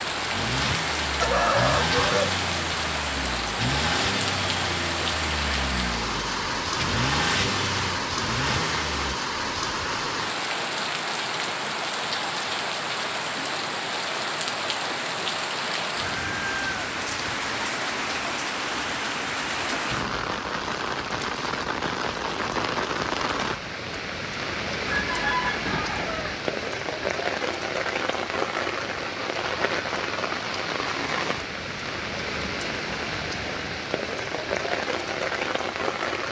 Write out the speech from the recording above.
(no speech)